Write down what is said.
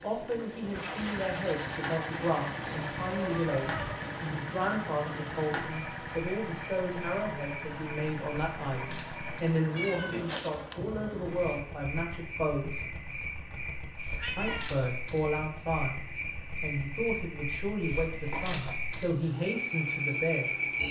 Often he has seen their heads above the grass and tiny willows, and his grandfather had told him that all the stone arrowheads had been made on that ice, and in war had been shot all over the world by matched bows. Iceberg called outside, and he thought it would surely wake the sun, so he hastened to the bed.